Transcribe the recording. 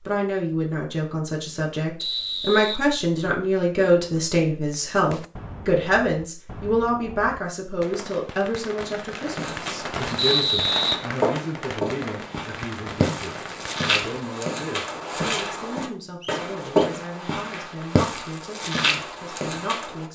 but I know you would not joke on such a subject, and my question did not merely go to the state of his health. Good heavens! You will not be back, I suppose, till ever so much after Christmas. Mr. Jameson, I have reason for believing that he is in danger, but I don't know what it is. He extended himself this morning, as I have advised him not to exert himself.